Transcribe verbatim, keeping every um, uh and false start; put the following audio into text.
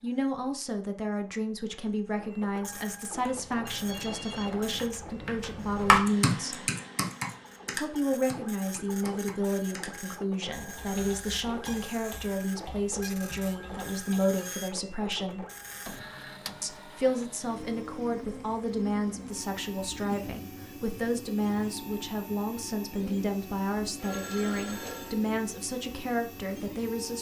You know also that there are dreams which can be recognized as the satisfaction of justified wishes and urgent bodily needs. Hope you will recognize the inevitability of the conclusion, that it is the shocking character of these places in the dream that was the motive for their suppression. It feels itself in accord with all the demands of the sexual striving, with those demands which have long since been condemned by our aesthetic rearing, demands of such a character that they resist